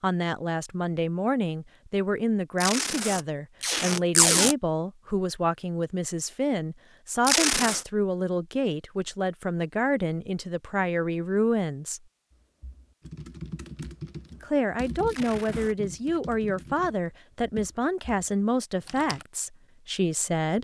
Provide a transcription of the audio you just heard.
On that last Monday morning, they were in the grounds together, and Lady Mabel, who was walking with Mrs. Finn, saw them pass through a little gate which led from the garden into the priory ruins. "Claire, I don't know whether it is you or your father that Miss Boncassen most affects," she said.